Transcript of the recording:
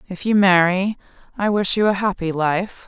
If you marry, I wish you a happy life.